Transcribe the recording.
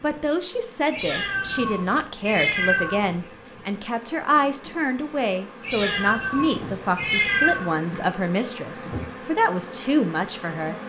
But though she said this, she did not care to look again, and kept her eyes turned away so as not to meet the fox's slit ones of her mistress, for that was too much for her.